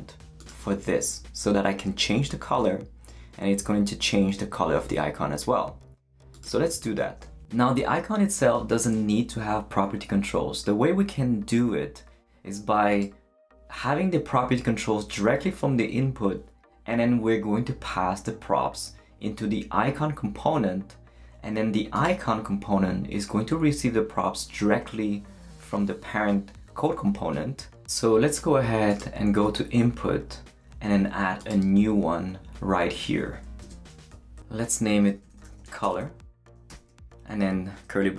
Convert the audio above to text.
for this so that I can change the color, and it's going to change the color of the icon as well. So let's do that. Now the icon itself doesn't need to have property controls. The way we can do it is by having the property controls directly from the input, and then we're going to pass the props into the icon component, and then the icon component is going to receive the props directly from the parent code component. So let's go ahead and go to input and then add a new one right here. Let's name it color and then curly